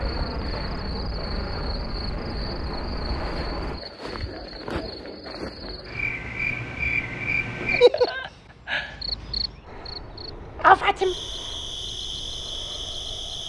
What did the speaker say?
Auf Atem!